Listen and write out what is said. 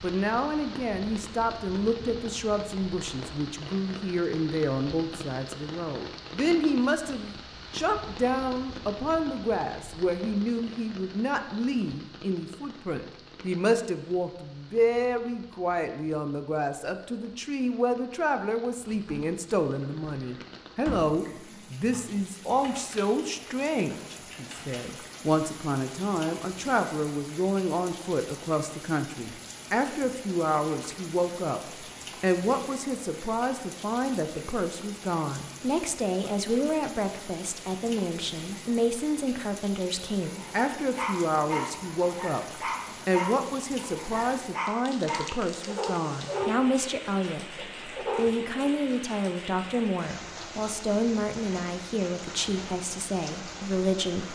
But now and again he stopped and looked at the shrubs and bushes which grew here and there on both sides of the road. Then he must have jumped down upon the grass where he knew he would not leave any footprint. He must have walked very quietly on the grass up to the tree where the traveler was sleeping and stolen the money. "Hello, this is all so strange," he said. Once upon a time, a traveler was going on foot across the country. After a few hours, he woke up, and what was his surprise to find that the purse was gone. Next day, as we were at breakfast at the mansion, the masons and carpenters came. After a few hours, he woke up, and what was his surprise to find that the purse was gone. Now, Mr. Elliot, will you kindly retire with Dr. Moore, while Stone, Martin, and I hear what the chief has to say of religion